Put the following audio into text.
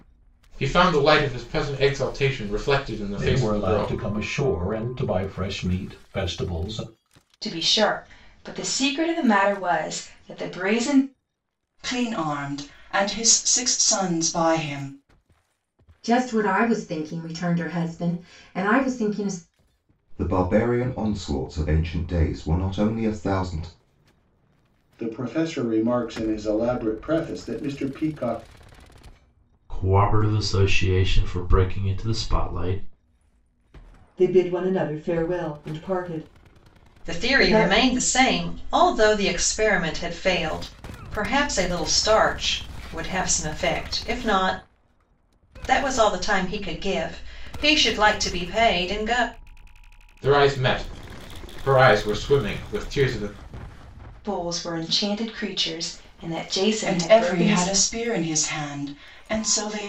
He found the light of his peasant exaltation reflected in the face of the girl. They were allowed to come ashore and to buy fresh meat, vegetables. To be sure, but the secret of the matter was that the brazen, clean-armed, and his 6 sons by him. Just what I was thinking, returned her husband, and I was thinking of... The barbarian onslaughts of ancient days were not only 1,000. The professor remarks in his elaborate preface that Mr. Peacock... Cooperative Association for breaking into the spotlight. They bid one another farewell and parted. The theory remained the same, although the experiment had failed. Perhaps a little starch would have some effect. If not, that was all the time he could give. He should like to be paid and go. Their eyes met. Her eyes were swimming with tears of... Bulls were enchanted creatures, and that Jason and every had a spear in his hand, and so they